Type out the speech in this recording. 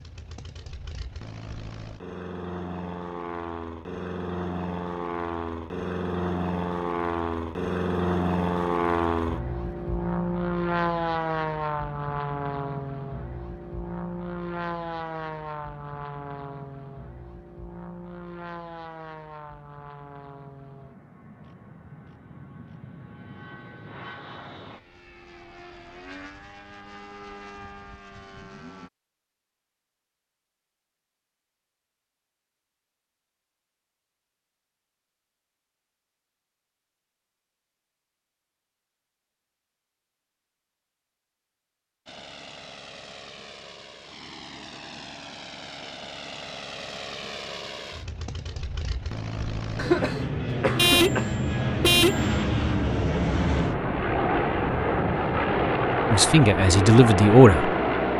His finger as he delivered the order.